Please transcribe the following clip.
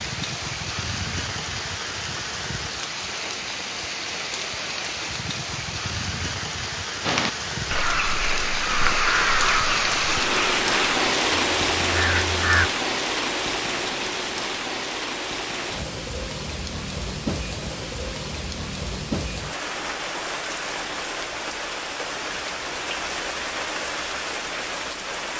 (no speech)